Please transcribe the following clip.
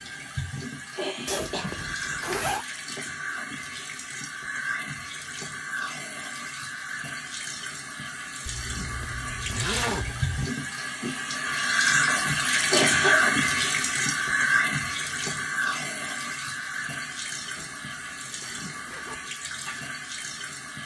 (no speech)